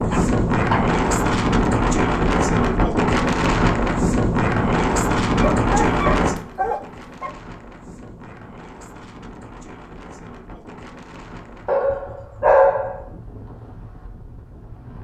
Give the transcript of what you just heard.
(no speech)